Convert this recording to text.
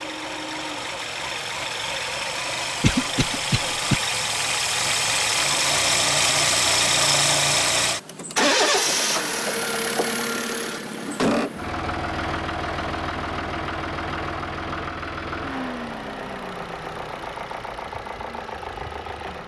(no speech)